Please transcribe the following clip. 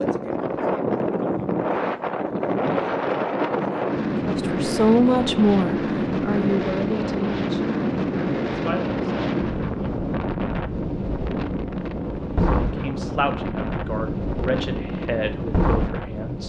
Christ, for so much more are you worthy to be mentioned. Came slouching out of the garden, wretched head with both her hands.